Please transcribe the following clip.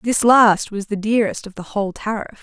This last was the dearest of the whole tariff.